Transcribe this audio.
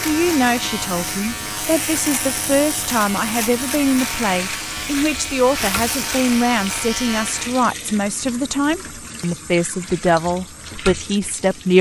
Do you know, she told him, that this is the first time I have ever been in a play in which the author hasn't been round setting us to rights most of the time? In the face of the devil, but he stepped near